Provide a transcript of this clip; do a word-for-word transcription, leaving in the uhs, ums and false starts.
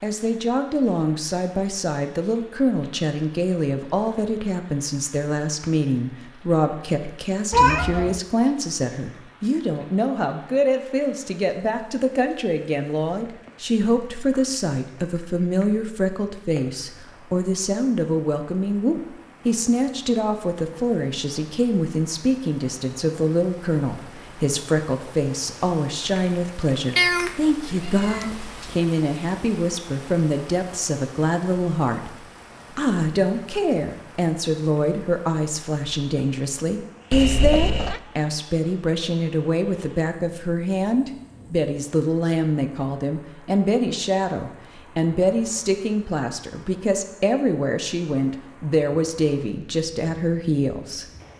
As they jogged along side by side, the little colonel chatting gaily of all that had happened since their last meeting, Rob kept casting curious glances at her. "You don't know how good it feels to get back to the country again, Lloyd." She hoped for the sight of a familiar freckled face or the sound of a welcoming whoop. He snatched it off with a flourish as he came within speaking distance of the little colonel, his freckled face all ashine with pleasure. "Thank you, God," came in a happy whisper from the depths of a glad little heart. "I don't care," answered Lloyd, her eyes flashing dangerously. "Is there?" asked Betty, brushing it away with the back of her hand. Betty's little lamb, they called him, and Betty's shadow, and Betty's sticking plaster, because everywhere she went, there was Davy, just at her heels.